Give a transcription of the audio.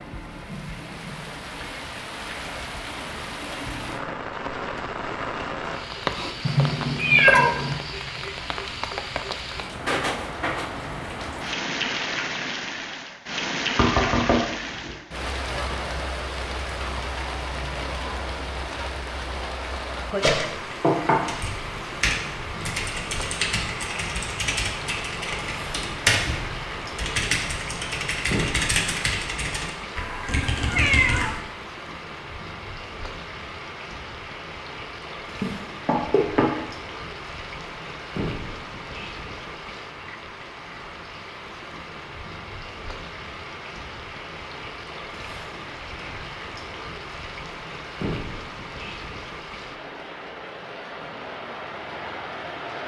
(no speech)